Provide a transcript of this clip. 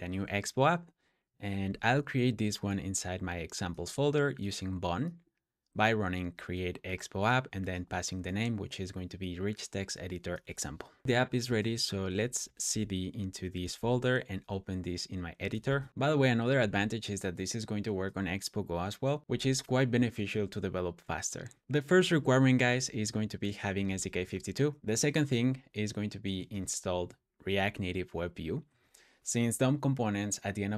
the new Expo app, and I'll create this one inside my examples folder using Bon by running create Expo app and then passing the name, which is going to be Rich Text Editor Example. The app is ready, so let's cd into this folder and open this in my editor. By the way, another advantage is that this is going to work on Expo Go as well, which is quite beneficial to develop faster. The first requirement, guys, is going to be having SDK 52. The second thing is going to be installed React Native Web View. Since DOM components at the end